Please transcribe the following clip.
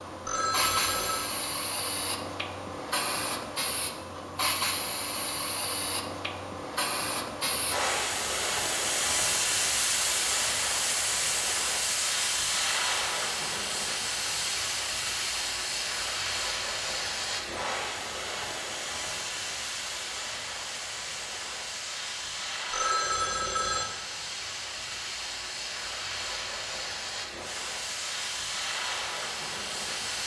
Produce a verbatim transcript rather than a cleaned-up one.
(no speech)